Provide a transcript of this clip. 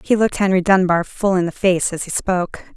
He looked Henry Dunbar full in the face as he spoke.